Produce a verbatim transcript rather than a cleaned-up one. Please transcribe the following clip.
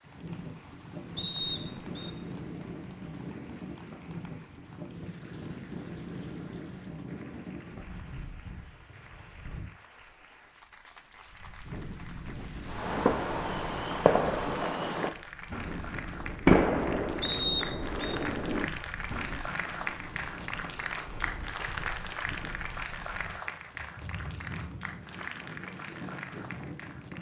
(no speech)